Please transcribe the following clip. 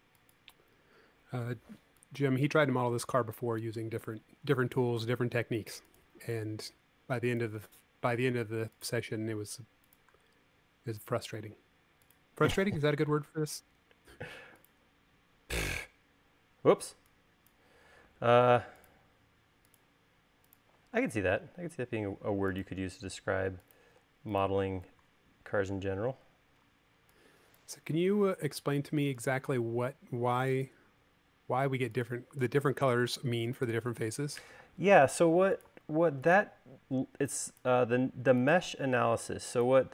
Jim, he tried to model this car before using different tools, different techniques, and by the end of the session, it was frustrating. Frustrating? Is that a good word for this? Whoops. I can see that. I can see that being a word you could use to describe modeling cars in general. So can you explain to me exactly why we get the different colors mean for the different faces? Yeah. So what that it's the mesh analysis. So what